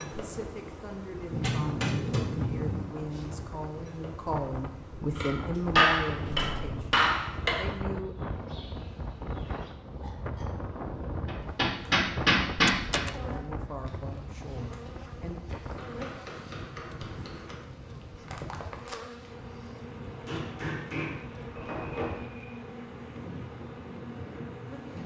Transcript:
Pacific Thunder didn't bother me. I could hear the winds calling and calling with an immemorial invitation. They knew on the far, far shore. And